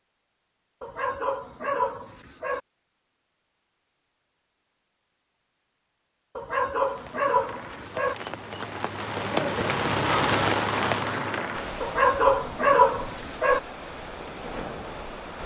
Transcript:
(no speech)